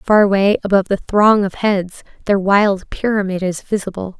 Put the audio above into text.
Far away above the throng of heads, their wild pyramid is visible.